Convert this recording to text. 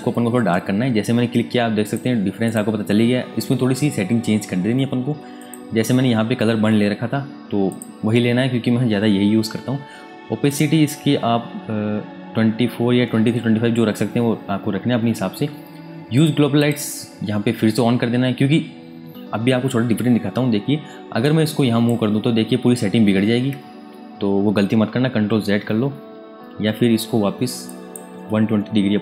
अपन को थोड़ा डार्क करना है। जैसे मैंने क्लिक किया आप देख सकते हैं डिफरेंस आपको पता चली गया। इसमें थोड़ी सी सेटिंग चेंज कर देनी है अपन को। जैसे मैंने यहाँ पे कलर बर्न ले रखा था तो वही लेना है क्योंकि मैं ज़्यादा यही यूज़ करता हूँ। ओपेसिटी इसकी आप 24 या 23-25 जो रख सकते हैं वो आपको रखना है अपने हिसाब से। यूज़ ग्लोबल लाइट्स यहाँ पे फिर से ऑन कर देना है क्योंकि अभी आपको थोड़ा डिफरेंट दिखाता हूँ। देखिए अगर मैं इसको यहाँ मूव कर दूँ तो देखिए पूरी सेटिंग बिगड़ जाएगी, तो वो गलती मत करना। Ctrl Z कर लो या फिर इसको वापस 120 डिग्री